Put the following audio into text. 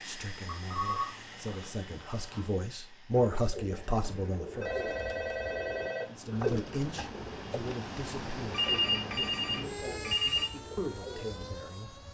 stricken and all that. So the second husky voice, more husky if possible than the first. Just another inch, you would have disappeared over the mist. You saw the mighty curve of Tails Arrow